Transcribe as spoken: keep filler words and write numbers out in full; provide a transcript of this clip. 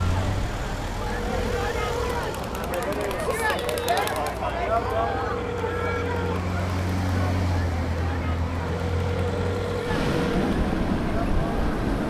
(no speech)